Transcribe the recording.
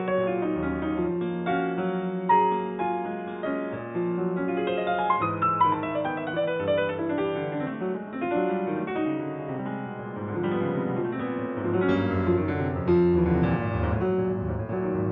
(no speech)